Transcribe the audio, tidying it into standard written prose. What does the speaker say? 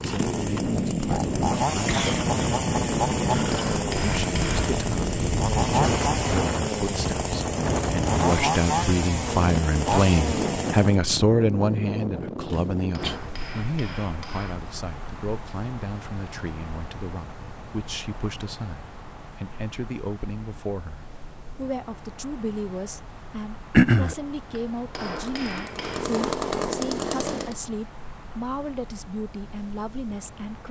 rushed out breathing fire and flame, having a sword in one hand and a club in the other. When he had gone quite out of sight, the girl climbed down from the tree and went to the rock, which she pushed aside, and entered the opening before her. Who were of the true believers, and presently came out a Jinni, who, seeing Hassan asleep, marvelled at his beauty and loveliness and